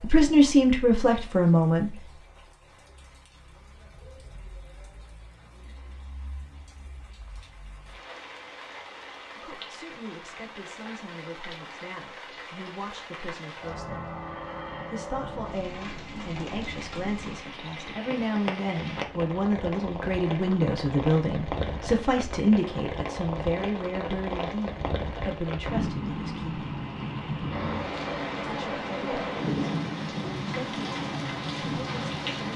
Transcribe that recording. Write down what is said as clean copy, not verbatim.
The prisoner seemed to reflect for a moment. Certainly expected some sign of repentance now, and he watched the prisoner closely. His thoughtful air and the anxious glances he cast every now and then toward one of the little grated windows of the building sufficed to indicate that some very rare bird indeed had been entrusted to his keeping.